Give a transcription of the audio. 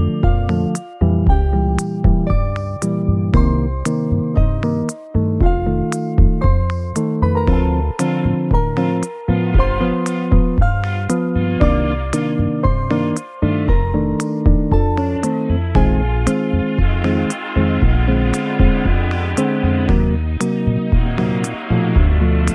(no speech)